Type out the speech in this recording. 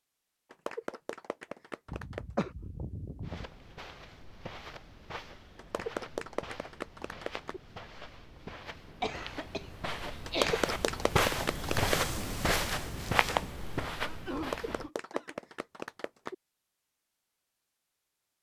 (no speech)